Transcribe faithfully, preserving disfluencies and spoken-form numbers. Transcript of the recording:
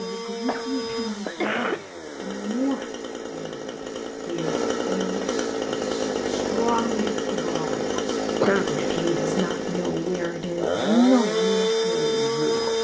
Perfect.